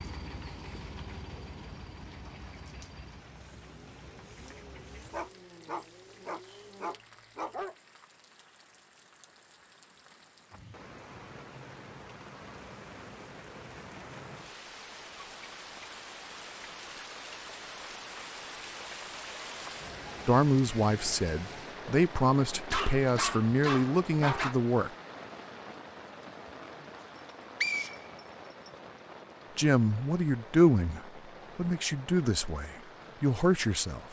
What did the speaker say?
Dharmu's wife said, "They promised to pay us for merely looking after the work." "Jim, what are you doing? What makes you do this way? You'll hurt yourself."